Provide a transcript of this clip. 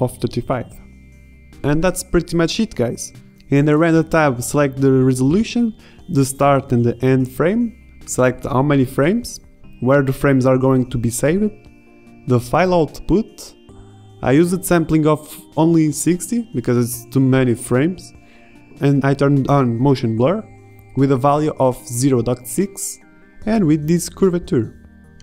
of 35. And that's pretty much it, guys. In the render tab, select the resolution, the start and the end frame, select how many frames, where the frames are going to be saved, the file output. I used sampling of only 60 because it's too many frames, and I turned on motion blur with a value of 0.6 and with this curvature.